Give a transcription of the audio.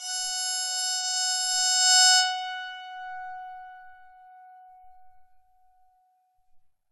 (no speech)